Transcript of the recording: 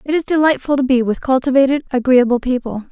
It is delightful to be with cultivated, agreeable people.